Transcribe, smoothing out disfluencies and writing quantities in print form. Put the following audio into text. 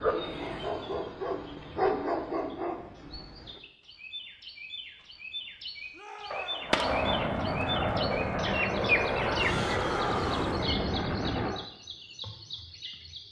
(no speech)